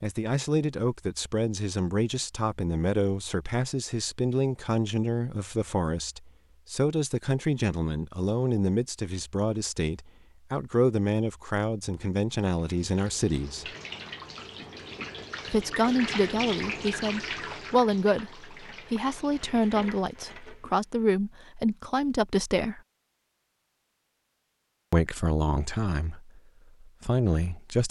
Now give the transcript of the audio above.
as the isolated oak that spreads his umbrageous top in the meadow surpasses his spindling congener of the forest, so does the country gentleman, alone in the midst of his broad estate, outgrow the man of crowds and conventionalities in our cities. "If it's gone into the gallery," he said, "well and good." He hastily turned on the lights, crossed the room, and climbed up the stair. Awake for a long time. Finally, just